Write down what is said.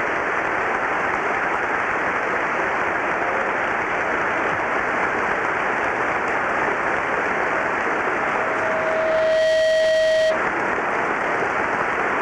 (no speech)